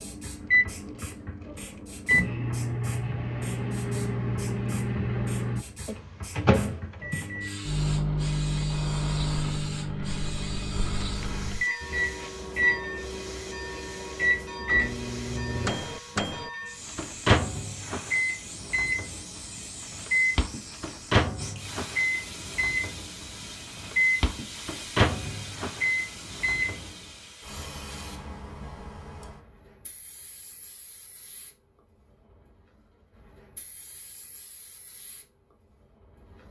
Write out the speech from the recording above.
(no speech)